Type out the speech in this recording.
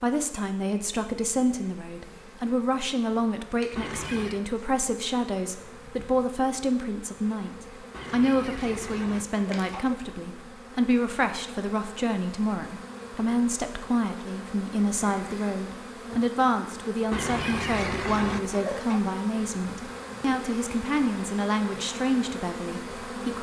By this time they had struck a descent in the road, and were rushing along at breakneck speed into oppressive shadows that bore the first imprints of night. I know of a place where you may spend the night comfortably, and be refreshed for the rough journey tomorrow. A man stepped quietly from the inner side of the road, and advanced with the uncertain tread of one who is overcome by amazement. Out to his companions in a language strange to Beverly,